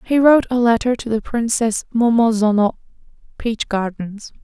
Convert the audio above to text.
He wrote a letter to the Princess Momozono, Peach Gardens.